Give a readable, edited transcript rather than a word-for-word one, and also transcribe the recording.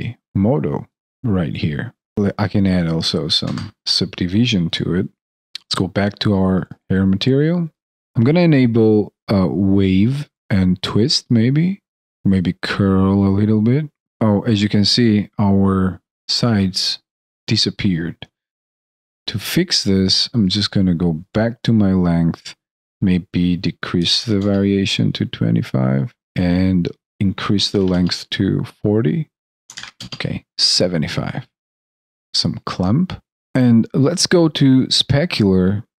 Modo right here. I can add also some subdivision to it. Let's go back to our hair material. I'm going to enable wave and twist maybe curl a little bit. Oh, as you can see, our sides disappeared. To fix this, I'm just going to go back to my length, maybe decrease the variation to 25 and increase the length to 40. Okay, 75. Some clump. And let's go to specular